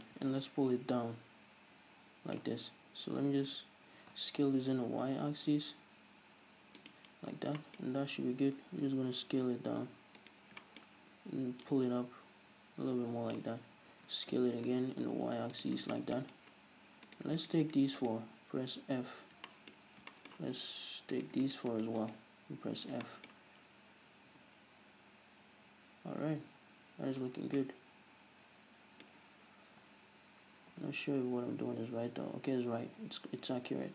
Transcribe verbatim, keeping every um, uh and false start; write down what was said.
and let's pull it down like this. So let me just scale this in the y-axis like that, and that should be good. I'm just going to scale it down and pull it up a little bit more like that. Scale it again in the y-axis like that. Let's take these four, press F. Let's take these four as well, and press F. Alright, that is looking good. I'm not sure if what I'm doing is right though. Okay, it's right. It's it's accurate.